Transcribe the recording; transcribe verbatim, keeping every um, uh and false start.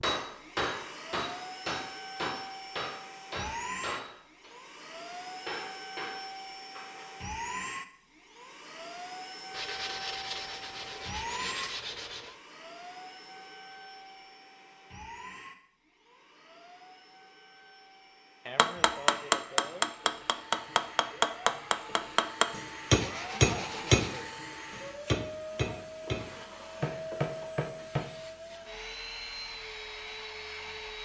Camera is already there.